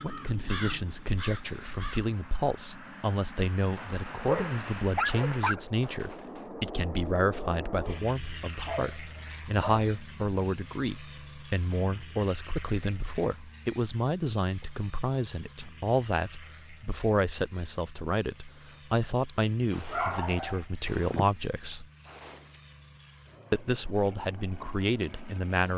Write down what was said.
What can physicians conjecture from feeling the pulse, unless they know that according as the blood changes its nature, it can be rarefied by the warmth of the heart in a higher or lower degree, and more or less quickly than before? It was my design to comprise in it all that, before I set myself to write it, I thought I knew of the nature of material objects. That this world had been created in the manner